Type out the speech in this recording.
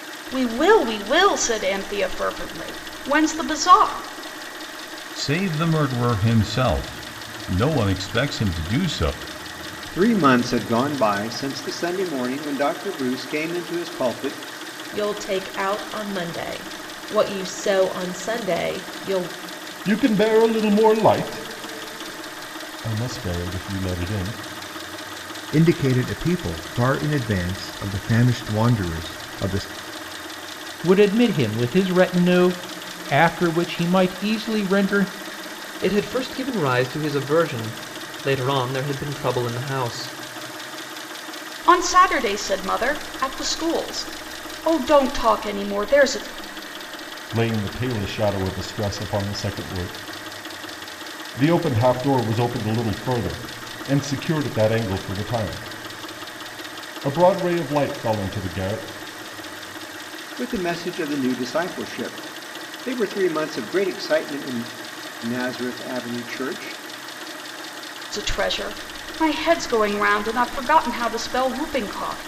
We will, said Anthea fervently. When's the bazaar? Save the murderer himself. No one expects him to do so. 3 months had gone by since the Sunday morning when Dr. Bruce came into his pulpit. You'll take out on Monday. What you sow on Sunday, You can bear a little more light. I must bear it if you let it in. Indicated a people far in advance of the famished wanderers of this would admit him with his retinue, after which he might easily render. It had first given rise to his aversion. Later on there had been trouble in the house. On Saturday, said Mother, at the schools. Oh, don't talk any more, there's a... Laying the palest shadow of distress upon the second word. The open half door was opened a little further, and secured at that angle for the time. A broad ray of light fell into the garret, with the message of the new discipleship. They were 3 months of great excitement in Nazareth Avenue Church. It's a treasure. My head's going round and I've forgotten how to spell whooping cough.